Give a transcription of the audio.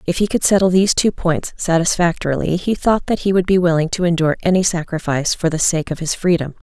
If he could settle these 2 points satisfactorily, he thought that he would be willing to endure any sacrifice for the sake of his freedom.